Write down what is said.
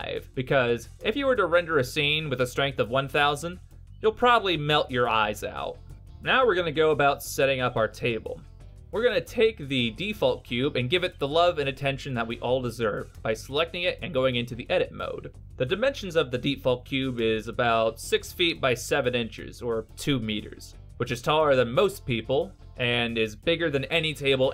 because if you were to render a scene with a strength of 1000, you'll probably melt your eyes out. Now we're gonna go about setting up our table. We're gonna take the default cube and give it the love and attention that we all deserve by selecting it and going into the edit mode. The dimensions of the default cube is about 6 feet by 7 inches, or 2 meters, which is taller than most people and is bigger than any table